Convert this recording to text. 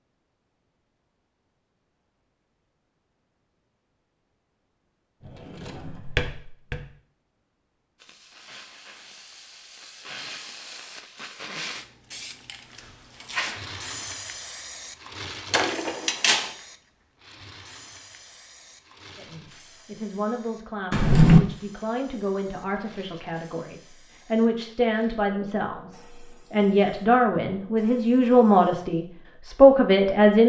It is one of those classes which decline to go into artificial categories, and which stand by themselves, and yet Darwin, with his usual modesty, spoke of it as in